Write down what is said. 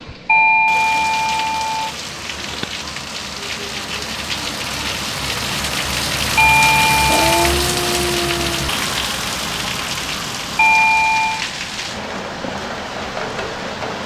(no speech)